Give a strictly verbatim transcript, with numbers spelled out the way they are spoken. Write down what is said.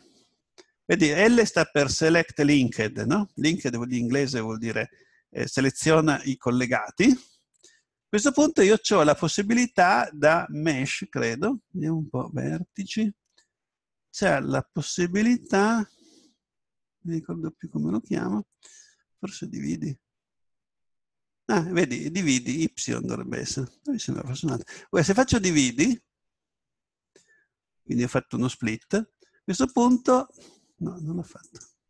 Vedi, L sta per select linked, no? Linked in inglese vuol dire eh, seleziona i collegati. A questo punto io ho la possibilità da mesh, credo, vediamo un po', vertici, c'è la possibilità, non ricordo più come lo chiamo, forse dividi. Ah, vedi, dividi, Y dovrebbe essere. Mi sembra fosse un altro. Ora, se faccio dividi, quindi ho fatto uno split, a questo punto, no, non l'ho fatto.